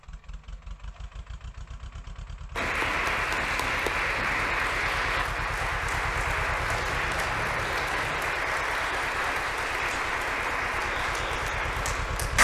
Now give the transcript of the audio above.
(no speech)